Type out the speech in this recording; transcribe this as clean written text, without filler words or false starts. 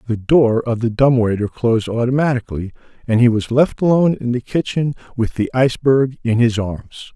The door of the dumbwaiter closed automatically, and he was left alone in the kitchen with the iceberg in his arms.